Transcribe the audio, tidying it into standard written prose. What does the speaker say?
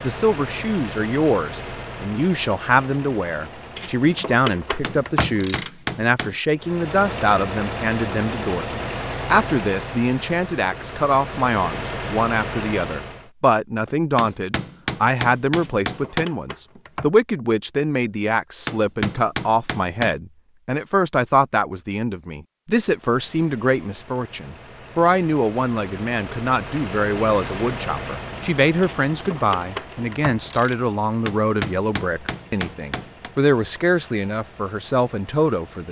The silver shoes are yours, and you shall have them to wear." She reached down and picked up the shoes, and after shaking the dust out of them, handed them to Dorothy. After this, the enchanted axe cut off my arms, one after the other. But, nothing daunted, I had them replaced with tin ones. The wicked witch then made the axe slip and cut off my head, and at first I thought that was the end of me. This at first seemed a great misfortune, for I knew a one-legged man could not do very well as a woodchopper. She bade her friends goodbye, and again started along the road of yellow brick, for there was scarcely enough for herself and Toto for the